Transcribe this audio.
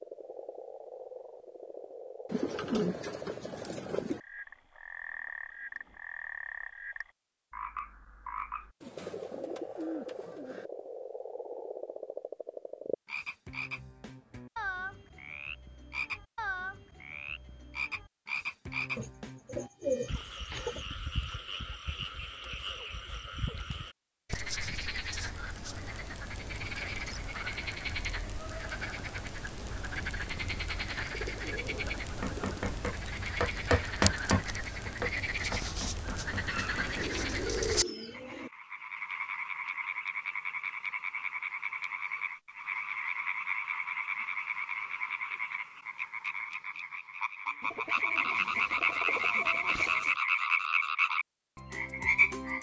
(no speech)